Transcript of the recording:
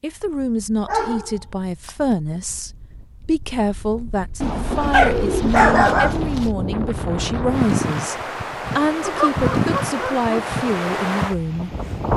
If the room is not heated by a furnace, be careful that the fire is made every morning before she rises, and keep a good supply of fuel in the room.